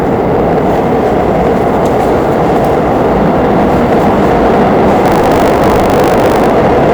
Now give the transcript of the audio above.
(no speech)